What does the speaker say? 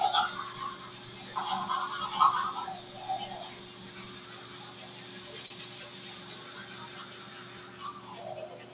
(no speech)